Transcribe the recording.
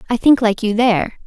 I think like you there.